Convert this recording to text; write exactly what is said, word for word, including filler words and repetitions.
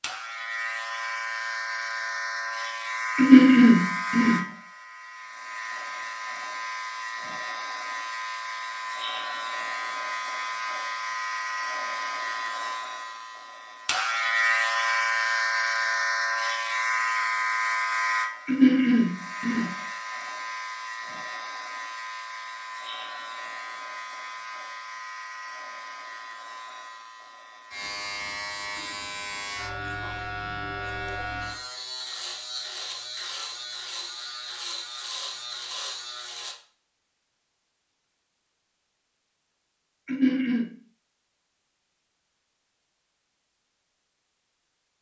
(no speech)